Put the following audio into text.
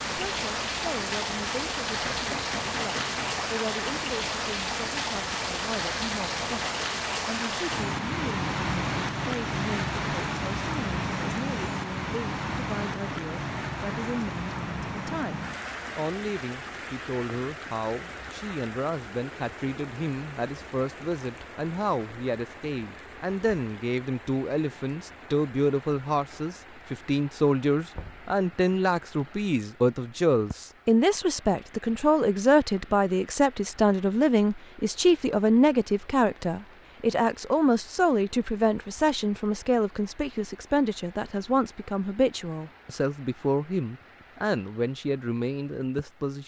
Therefore, today we are going to base of the presidential election, where the influence between the second party of the wider and more together, and the city is nearly very familiar with the so simulating is nearly being divided ideal rather than living at a time. On leaving, he told her how she and her husband had treated him at his first visit and how he had escaped, and then gave them 2 elephants, 2 beautiful horses, 15 soldiers and 10 lakhs rupees worth of jewels. In this respect, the control exerted by the accepted standard of living is chiefly of a negative character. It acts almost solely to prevent recession from a scale of conspicuous expenditure that has once become habitual. Herself before him, and when she had remained in this position